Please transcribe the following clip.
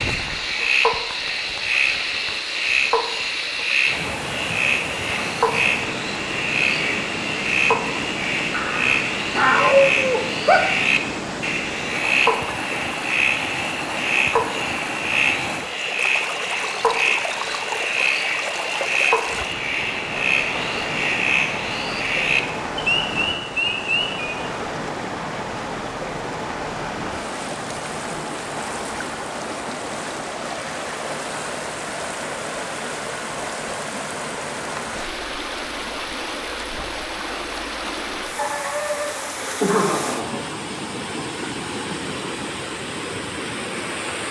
(no speech)